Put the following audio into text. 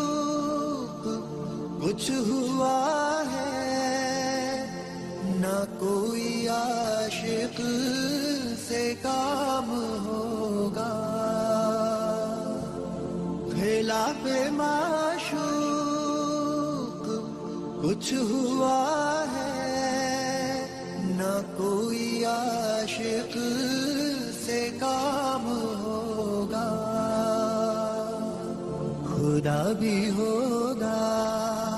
कुछ हुआ है ना कोई आशिक से काम होगा, खिलाफे माशूक कुछ हुआ है ना कोई आशिक से काम होगा, खुदा भी होगा।